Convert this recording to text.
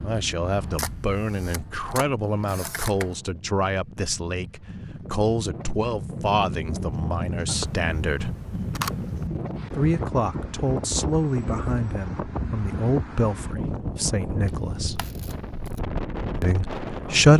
I shall have to burn an incredible amount of coals to dry up this lake. Coals at 12 farthings, the miner's standard. 3 o'clock tolled slowly behind him from the old belfry of St. Nicholas. Shut